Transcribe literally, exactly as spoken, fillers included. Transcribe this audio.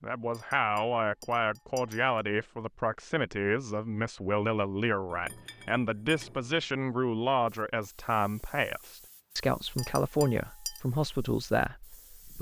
That was how I acquired cordiality for the proximities of Miss Willilla Learrat, and the disposition grew larger as time passed. Scouts from California, from hospitals there.